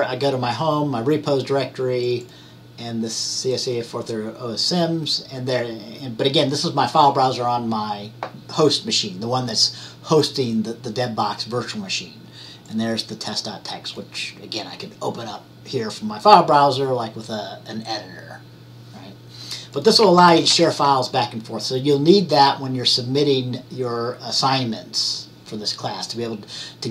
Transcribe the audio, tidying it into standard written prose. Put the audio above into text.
I go to my home, my repos directory, and the CSE430 OSIMs, and there. But again, this is my file browser on my host machine, the one that's hosting the DevBox virtual machine. And there's the test.txt, which again I could open up here from my file browser, like with an editor. Right? But this will allow you to share files back and forth. So you'll need that when you're submitting your assignments for this class to be able to